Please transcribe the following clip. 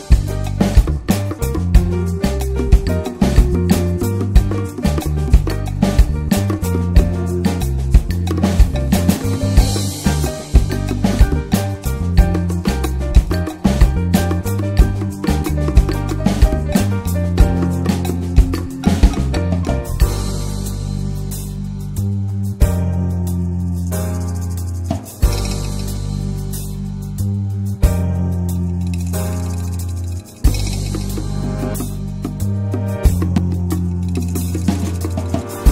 (no speech)